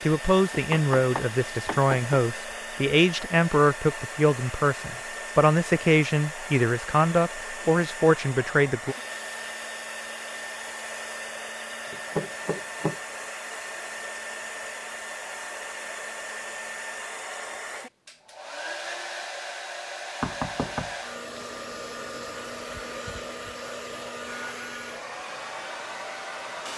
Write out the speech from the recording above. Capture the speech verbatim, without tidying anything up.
To oppose the inroad of this destroying host, the aged emperor took the field in person, but on this occasion, either his conduct or his fortune betrayed the glory.